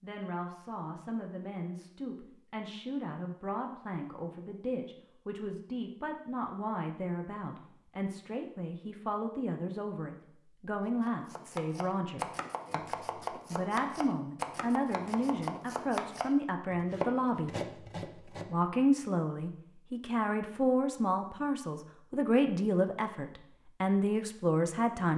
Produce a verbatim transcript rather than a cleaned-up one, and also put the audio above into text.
Then Ralph saw some of the men stoop and shoot out a broad plank over the ditch, which was deep but not wide thereabout, and straightway he followed the others over it, going last save Roger. But at the moment another Venusian approached from the upper end of the lobby. Walking slowly, he carried four small parcels with a great deal of effort, and the explorers had time